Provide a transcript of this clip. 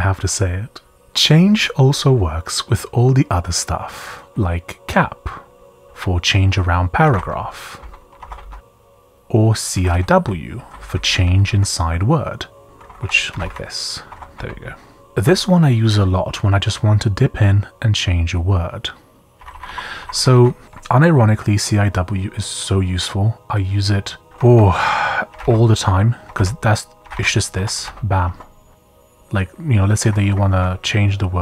I have to say it. Change also works with all the other stuff, like cap for change around paragraph, or CIW for change inside word, which like this. There we go. This one I use a lot when I just want to dip in and change a word. So unironically, CIW is so useful. I use it all the time because it's just this, bam. Like, you know, let's say that you want to change the word